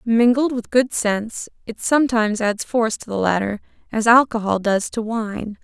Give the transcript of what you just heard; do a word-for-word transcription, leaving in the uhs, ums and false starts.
Mingled with good sense, it sometimes adds force to the latter, as alcohol does to wine.